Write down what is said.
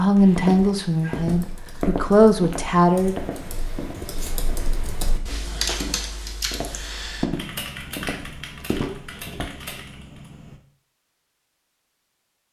hung in tangles from her head. Her clothes were tattered.